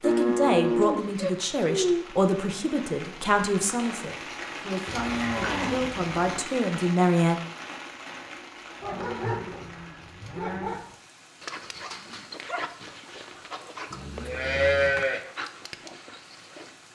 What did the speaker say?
Thick and Day brought them into the cherished, or the prohibited, county of Somerset, who were primarily built on by terms in Marianne.